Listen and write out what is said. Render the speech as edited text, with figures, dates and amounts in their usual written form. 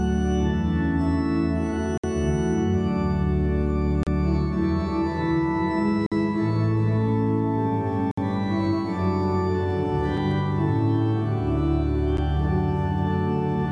(no speech)